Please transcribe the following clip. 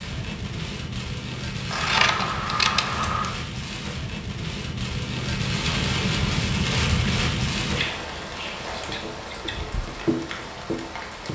(no speech)